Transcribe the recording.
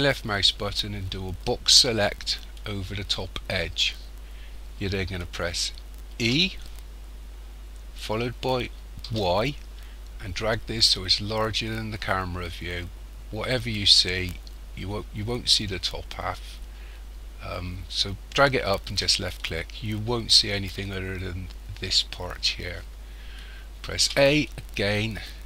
left mouse button and do a box select over the top edge. You're then going to press E followed by Y and drag this so it's larger than the camera view. Whatever you see, you won't see the top half. So drag it up and just left click. You won't see anything other than this part here. Press A again